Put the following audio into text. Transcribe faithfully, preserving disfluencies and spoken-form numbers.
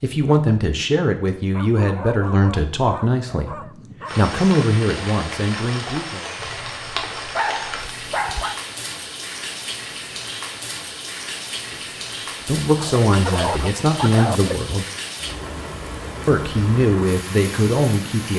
If you want them to share it with you, you had better learn to talk nicely. Now come over here at once and drink glucose. Don't look so unhappy. It's not the end of the world. Burke, he knew if they could only keep the